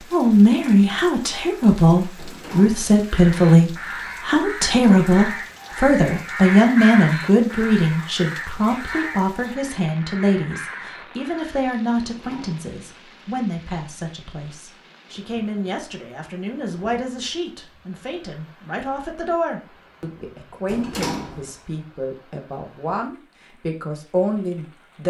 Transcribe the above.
"Oh, Mary, how terrible!" Ruth said pitifully. "How terrible!" Further, a young man of good breeding should promptly offer his hand to ladies, even if they are not acquaintances, when they pass such a place. "She came in yesterday afternoon as white as a sheet, and fainted right off at the door." To be acquainted with people about one, because only